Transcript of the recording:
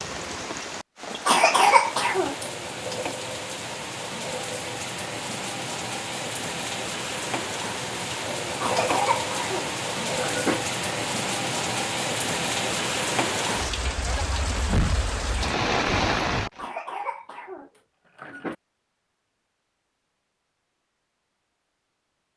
(no speech)